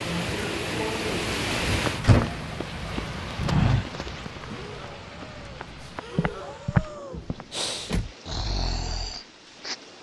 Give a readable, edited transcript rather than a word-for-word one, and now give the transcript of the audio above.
(no speech)